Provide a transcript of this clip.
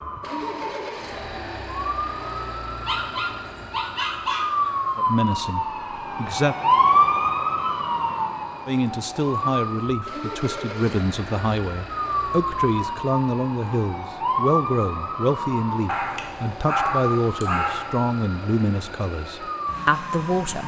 but menacing, bringing into still higher relief the twisted ribbons of the highway. Oak trees clung along the hills, well-grown, wealthy in leaf, and touched by the autumn with strong and luminous colours. At the water,